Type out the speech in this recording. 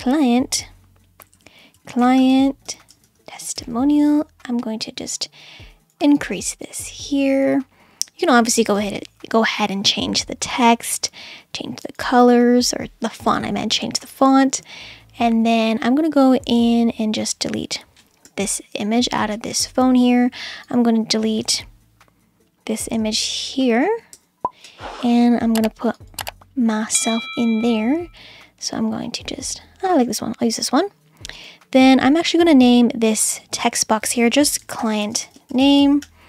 client testimonial. I'm going to just increase this here. You can obviously go ahead and change the text, change the colors, or the font. I meant change the font. And then I'm going to go in and just delete this image out of this phone here. I'm going to delete this image here. And I'm going to put myself in there. So I'm going to just, I like this one. I'll use this one. Then I'm actually going to name this text box here just client name.